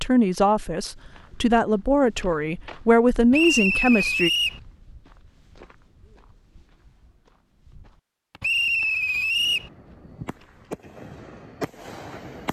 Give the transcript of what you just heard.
attorney's office to that laboratory where, with amazing chemistry,